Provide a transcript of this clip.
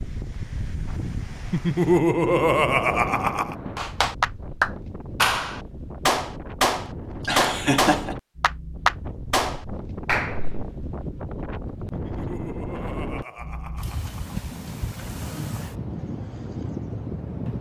(no speech)